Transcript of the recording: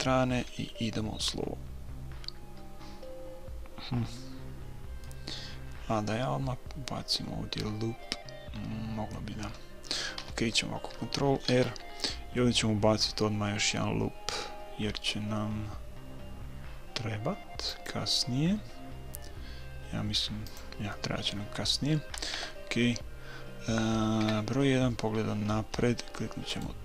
strane i idemo slovo. A da ja odmah bacim ovdje loop, moglo bi da. Ok, ćemo ovako Ctrl R i ovdje ćemo baciti odmah još jedan loop, jer će nam trebat kasnije. Ja mislim, treba će nam kasnije. Ok, broj 1, pogledam napred, kliknut ćemo